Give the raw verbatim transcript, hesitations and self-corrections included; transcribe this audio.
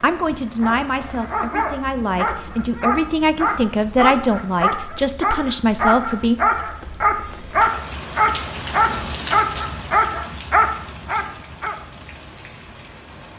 I'm going to deny myself everything I like and do everything I can think of that I don't like just to punish myself for being...